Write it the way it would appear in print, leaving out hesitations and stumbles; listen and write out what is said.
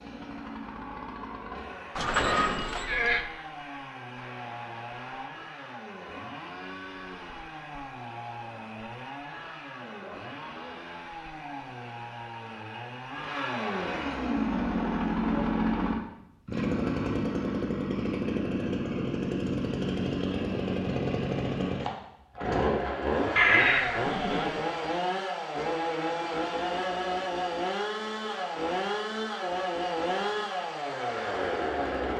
(no speech)